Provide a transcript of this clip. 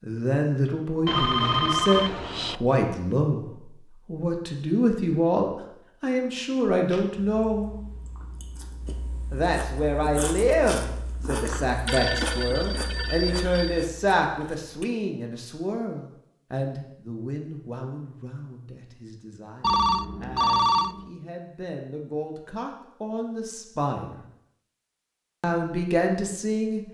Then Little Boy Blue said, quite low, "What to do with you all, I am sure I don't know." "That's where I live," said the sack-backed squirrel, and he turned his sack with a swing and a swirl, and the wind wound round at his desire, as if he had been the gold cock on the spire. The clown began to sing,